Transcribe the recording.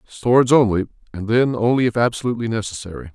Swords only, and then only if absolutely necessary.